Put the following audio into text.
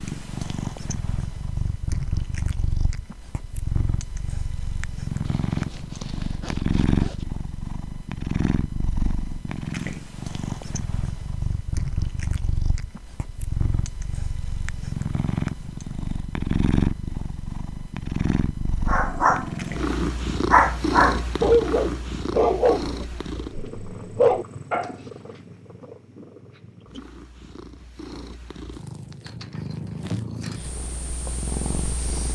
(no speech)